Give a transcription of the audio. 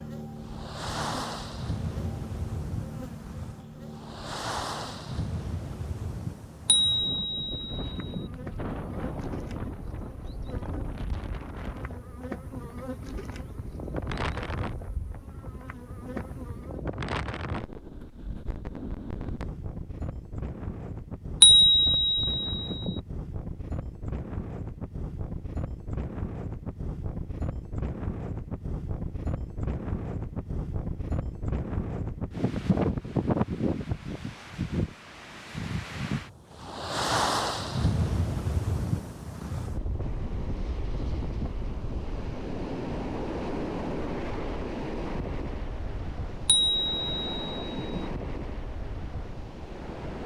(no speech)